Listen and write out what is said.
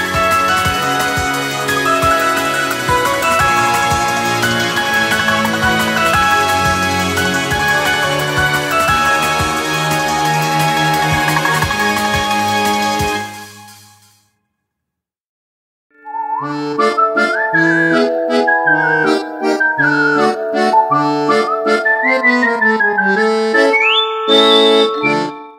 (no speech)